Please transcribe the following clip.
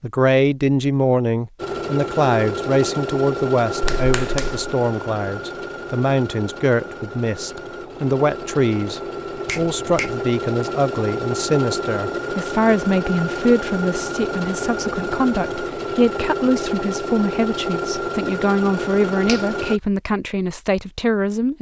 The grey, dingy morning, and the clouds racing toward the west to overtake the storm clouds, the mountains girt with mist, and the wet trees, all struck the deacon as ugly and sinister. As far as may be inferred from this step and his subsequent conduct, he had cut loose from his former habitudes. Think you're going on forever and ever, keeping the country in a state of terrorism